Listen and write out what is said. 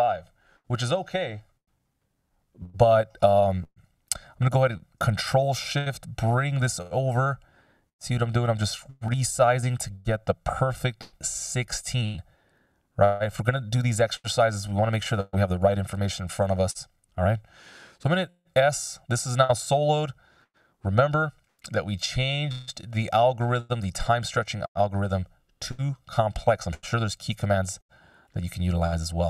5, which is okay. But I'm going to go ahead and Control-Shift, bring this over. See what I'm doing? I'm just resizing to get the perfect 16. Right? If we're going to do these exercises, we want to make sure that we have the right information in front of us. All right? So I'm going to hit S. This is now soloed. Remember that we changed the algorithm, the time stretching algorithm, to complex. I'm sure there's key commands that you can utilize as well.